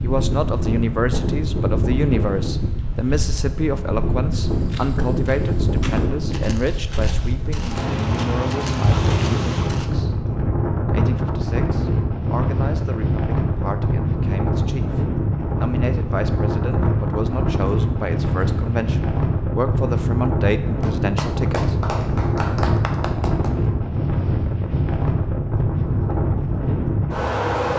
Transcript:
He was not of the universities, but of the universe, the Mississippi of eloquence, uncultivated, stupendous, enriched by sweeping innumerable titles and ranks. 1856, organized the Republican Party and became its chief. Nominated vice president, but was not chosen by its first convention. Worked for the Fremont-Dayton presidential ticket.